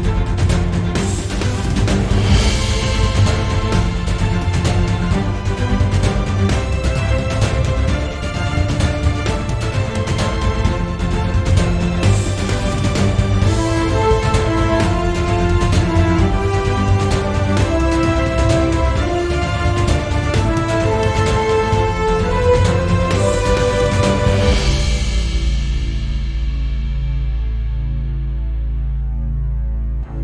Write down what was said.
(no speech)